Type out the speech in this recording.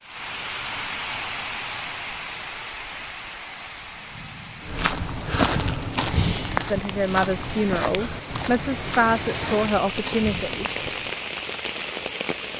Presented her mother's funeral, Mrs. Sparsit saw her opportunity.